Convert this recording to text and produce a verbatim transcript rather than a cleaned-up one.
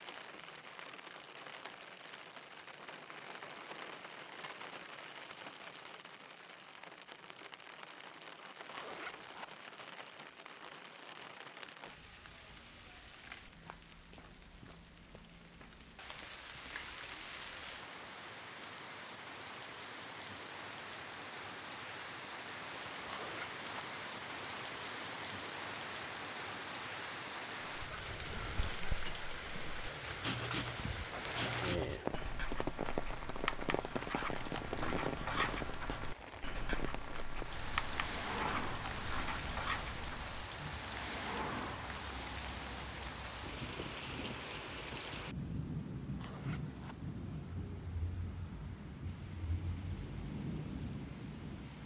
(no speech)